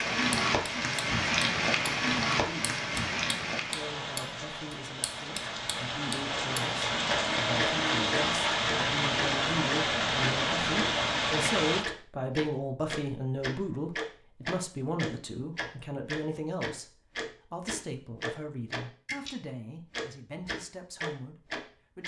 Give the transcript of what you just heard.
So, by being all Buffy and no Boodle, it must be one of the two, and cannot be anything else. All the staple of her reading. After day, as he bent his steps homeward,